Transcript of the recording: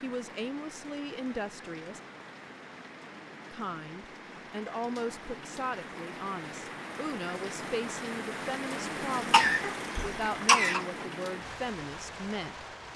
He was aimlessly industrious, kind, and almost quixotically honest. Una was facing the feminist problem without knowing what the word feminist meant.